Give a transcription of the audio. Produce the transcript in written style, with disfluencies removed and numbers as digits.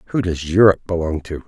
Who does Europe belong to?